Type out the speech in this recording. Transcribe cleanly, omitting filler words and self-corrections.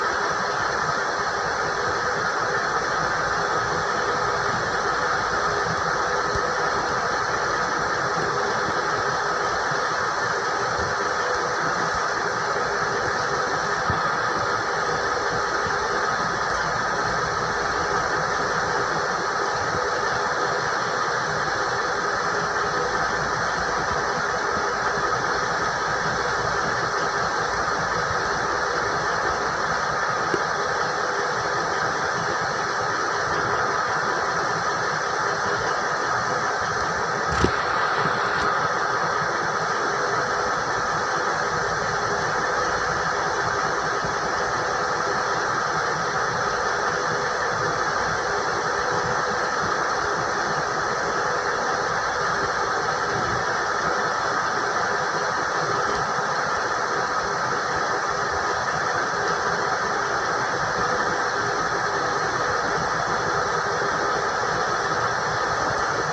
(no speech)